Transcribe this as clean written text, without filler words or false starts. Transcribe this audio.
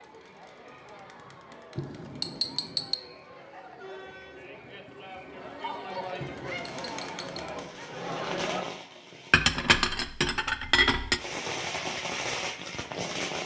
(no speech)